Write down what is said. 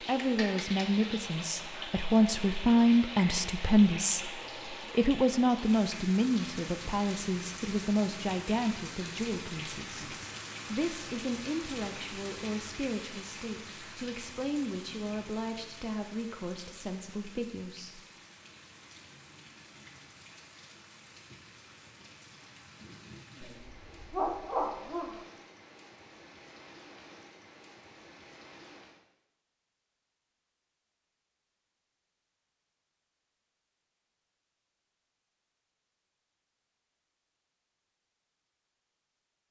Everywhere is magnificence, at once refined and stupendous. If it was not the most diminutive of palaces, it was the most gigantic of jewel pieces. This is an intellectual or spiritual state, to explain which you are obliged to have recourse to sensible figures.